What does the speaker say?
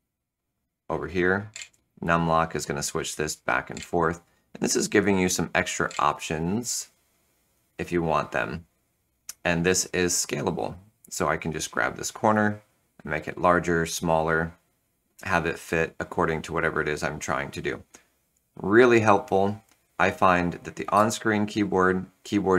over here. Numlock is going to switch this back and forth. And this is giving you some extra options if you want them. And this is scalable. So I can just grab this corner and make it larger, smaller, have it fit according to whatever it is I'm trying to do. Really helpful. I find that the on-screen keyboard